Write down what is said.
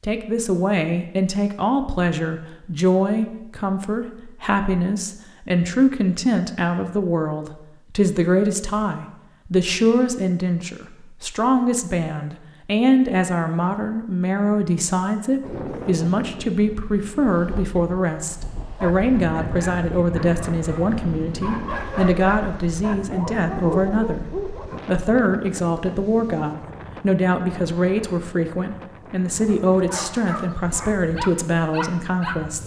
Take this away, and take all pleasure, joy, comfort, happiness, and true content out of the world. 'Tis the greatest tie, the surest indenture, strongest band, and, as our modern marrow decides it, is much to be preferred before the rest. A rain god presided over the destinies of one community, and a god of disease and death over another. The third exalted the war god, no doubt because raids were frequent, and the city owed its strength and prosperity to its battles and conquests.